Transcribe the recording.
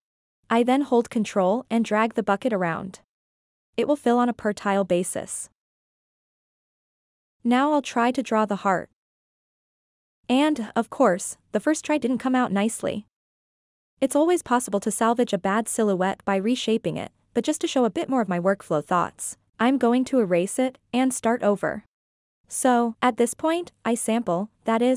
I then hold Ctrl and drag the bucket around. It will fill on a per tile basis. Now I'll try to draw the heart. And, of course, the first try didn't come out nicely. It's always possible to salvage a bad silhouette by reshaping it, but just to show a bit more of my workflow thoughts, I'm going to erase it and start over. So, at this point, I sample, that is,